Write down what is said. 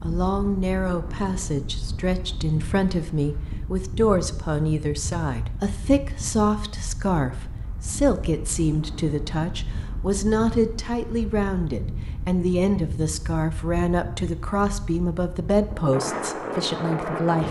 A long, narrow passage stretched in front of me, with doors upon either side. A thick, soft scarf, silk it seemed to the touch, was knotted tightly round it, and the end of the scarf ran up to the crossbeam above the bedposts, sufficient length of life